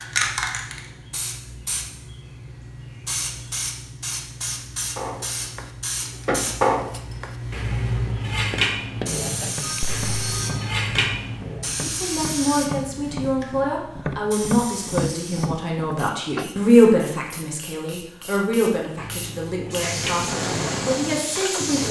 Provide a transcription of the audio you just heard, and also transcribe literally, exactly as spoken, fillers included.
Against me to your employer, I will not disclose to him what I know about you. A real benefactor, Miss Kaylee. A real benefactor to the Link Wear Castle, where he has sensibly